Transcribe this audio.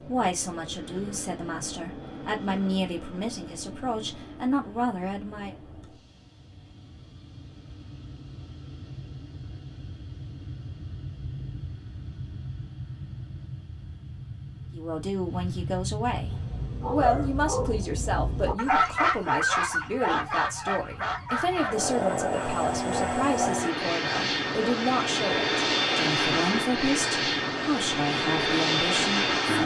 "Why so much ado?" said the master, at my merely permitting his approach, and not rather at my... "You will do when he goes away." "Well, you must please yourself, but you have compromised her severely with that story." If any of the servants at the palace were surprised to see Coronel, they did not show it. "And philanthropist? How should I have the ambition?